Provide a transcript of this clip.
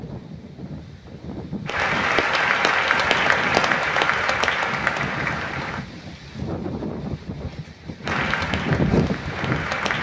(no speech)